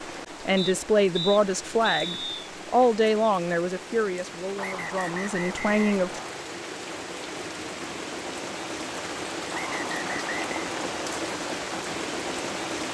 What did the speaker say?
and display the broadest flag. All day long there was a furious rolling of drums and twanging of...